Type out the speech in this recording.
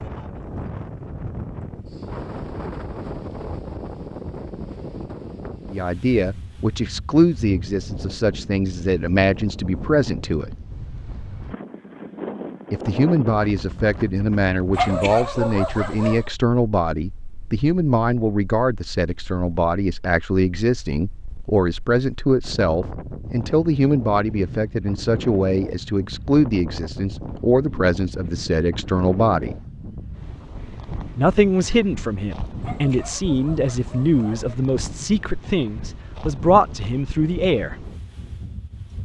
The idea, which excludes the existence of such things as it imagines to be present to it. If the human body is affected in a manner which involves the nature of any external body, the human mind will regard the said external body as actually existing, or as present to itself, until the human body be affected in such a way as to exclude the existence or the presence of the said external body. Nothing was hidden from him, and it seemed as if news of the most secret things was brought to him through the air.